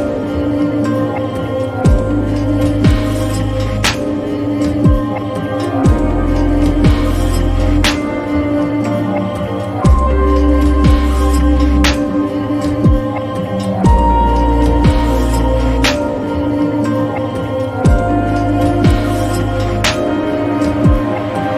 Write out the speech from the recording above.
(no speech)